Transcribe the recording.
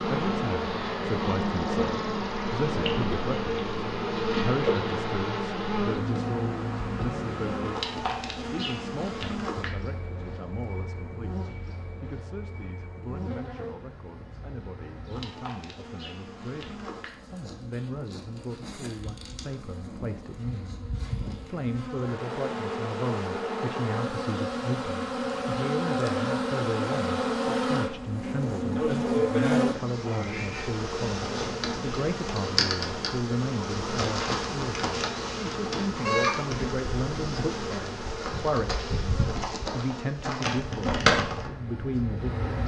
Every town, said Blythe to himself, possesses public records, parish registers, villages' rolls, municipal papers. Even small towns have their records which are more or less complete. You could search these for any mention or record of anybody or any family of the name of Grady. Someone then rose and brought a full wax paper and placed it near. Flames were a little brightness in the volume, which he now proceeded to open. And here and there, not further away, it flashed and trembled in the various-coloured light in a full column. The greater part of the room still remained in colour of obscurity. He was thinking about some of the great London book buyers, Warwick, to be tempted to differ between the different